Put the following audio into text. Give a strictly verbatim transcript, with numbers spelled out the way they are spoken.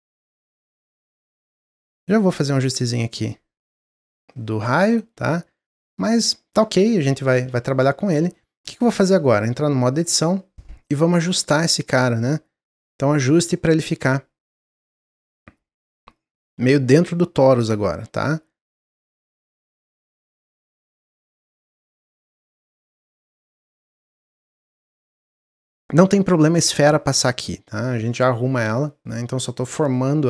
Já vou fazer um ajustezinho aqui do raio, tá? Mas tá ok, a gente vai, vai trabalhar com ele. O que, que eu vou fazer agora? Entrar no modo edição e vamos ajustar esse cara, né? Então ajuste para ele ficar meio dentro do torus agora, tá? Não tem problema a esfera passar aqui, tá? A gente já arruma ela, né? Então só estou formando